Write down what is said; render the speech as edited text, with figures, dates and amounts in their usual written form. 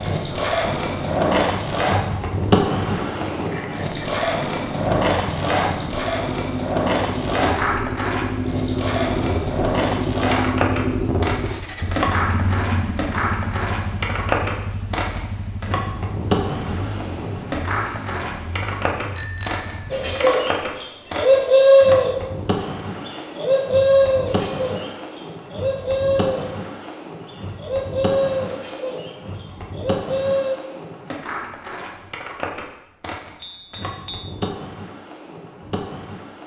(no speech)